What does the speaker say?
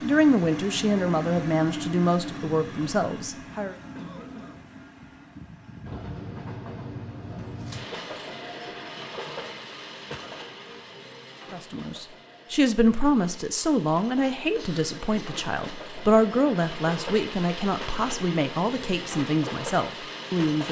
During the winter, she and her mother had managed to do most of the work themselves. Customers. She has been promised it so long, and I hate to disappoint the child, but our girl left last week, and I cannot possibly make all the cakes and things myself. Williams